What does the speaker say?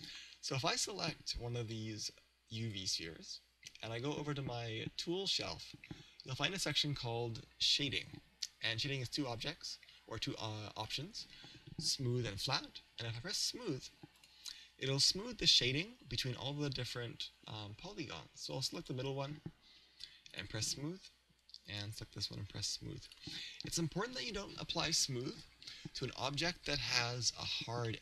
So if I select one of these UV spheres, and I go over to my tool shelf, you'll find a section called Shading. And shading is two objects, or two options, smooth and flat. And if I press smooth, it'll smooth the shading between all the different polygons. So I'll select the middle one and press smooth, and select this one and press smooth. It's important that you don't apply smooth to an object that has a hard